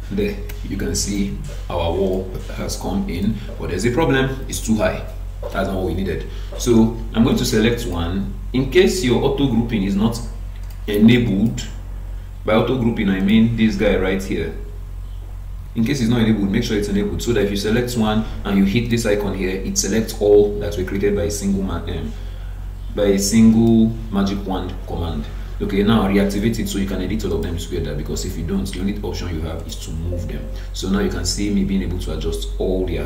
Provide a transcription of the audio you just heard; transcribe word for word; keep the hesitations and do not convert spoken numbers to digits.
There you can see our wall has come in, but there's a problem. It's too high. That's not what we needed. So I'm going to select one. In case your auto grouping is not enabled, by auto grouping I mean this guy right here. In case it's not enabled, make sure it's enabled, so that if you select one and you hit this icon here, it selects all that were created by a single um, by a single magic wand command. Okay, now reactivate it so you can edit all of them together, because if you don't, the only option you have is to move them. So now you can see me being able to adjust all the